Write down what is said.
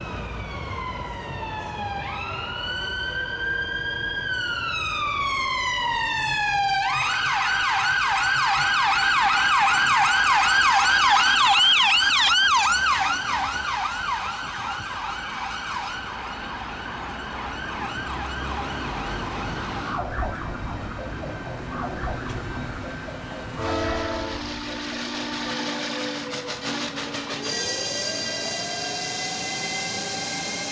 (no speech)